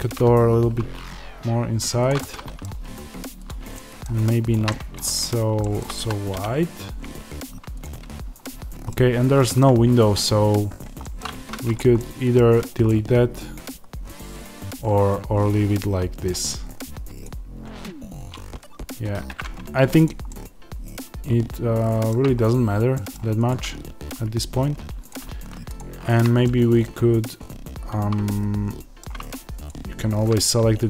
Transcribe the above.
door a little bit more inside, and maybe not so wide. Okay, and there's no window, so we could either delete that or leave it like this. Yeah, I think it really doesn't matter that much at this point. And maybe we could you can always select the